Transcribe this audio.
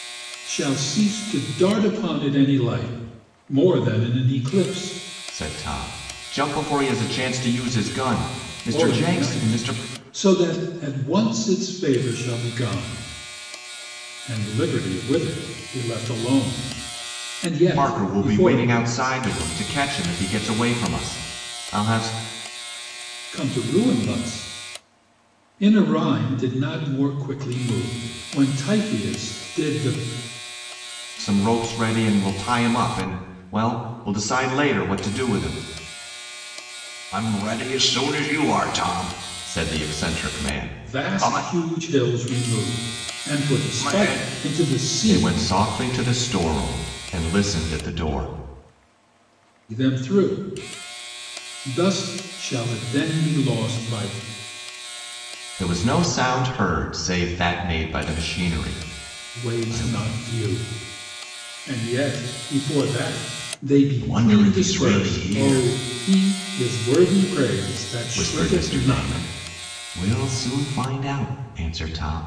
shall cease to dart upon it any light, more than in an eclipse, said Tom. Jump before he has a chance to use his gun. Mr. Jenks and Mr. So that at once its favor shall be gone, and liberty with it be left alone. And yet, Parker will be waiting outside the room to catch him if he gets away from us. I'll have come to ruin thus. Inner Rhine did not more quickly move when Typhoeus did some ropes ready, and we'll tie him up, and, well, we'll decide later what to do with him. I'm ready as soon as you are, Tom, said the eccentric man. Vast, huge hills removed, and put a spike into the sea. They went softly to the storeroom and listened at the door. Them through. Thus shall it then be lost by... There was no sound heard save that made by the machinery. Ways not few. And yet, before that, they be clean dispersed. Oh, he is worthy praise that shrieketh not. We'll soon find out, answered Tom.